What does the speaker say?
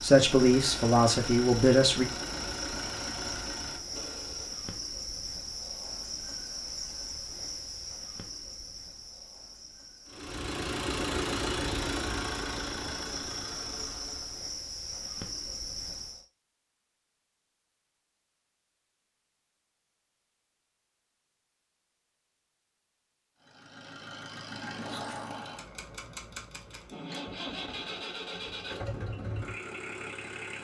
Such beliefs, philosophy, will bid us